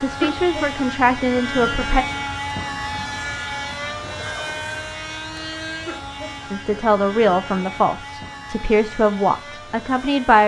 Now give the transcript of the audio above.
His features were contracted into a to tell the real from the false, 'T appears to have walked, accompanied by